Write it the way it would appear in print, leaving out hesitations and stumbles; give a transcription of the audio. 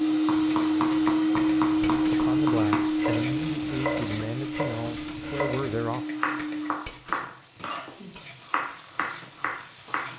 Upon the blacks immediately demanded to know where were their offers.